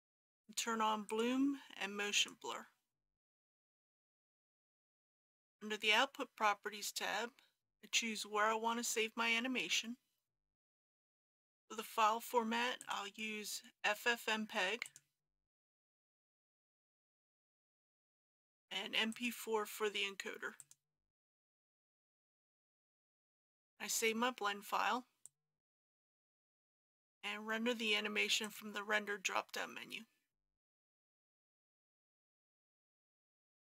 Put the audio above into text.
Turn on bloom and motion blur. Under the Output Properties tab, I choose where I want to save my animation. For the file format, I'll use FFmpeg and MP4 for the encoder. I save my blend file and render the animation from the Render drop-down menu.